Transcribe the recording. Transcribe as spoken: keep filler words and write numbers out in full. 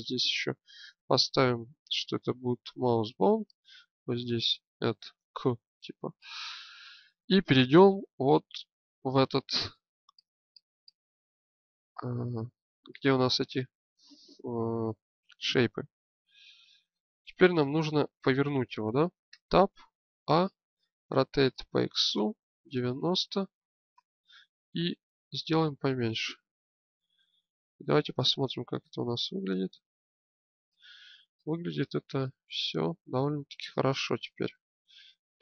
Здесь еще поставим, что это будет mousebone. Вот здесь это к типа. И перейдем вот в этот, где у нас эти шейпы. Теперь нам нужно повернуть его, да? Tab, A, Rotate по X девяносто и сделаем поменьше. Давайте посмотрим, как это у нас выглядит. Выглядит это все довольно-таки хорошо теперь.